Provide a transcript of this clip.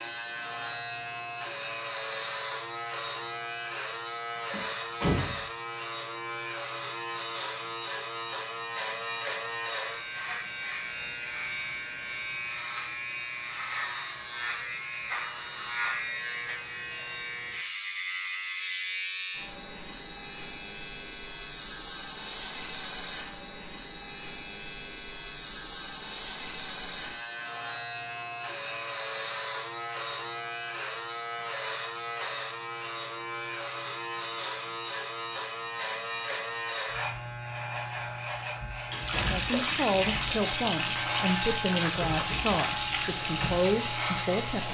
Carefully scald peel plants and put them in a glass jar with some cloves and whole pepper.